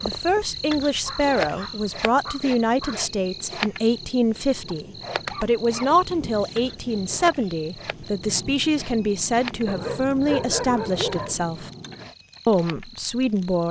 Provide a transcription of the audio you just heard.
The first English sparrow was brought to the United States in 1850, but it was not until 1870 that the species can be said to have firmly established itself. Swedenborg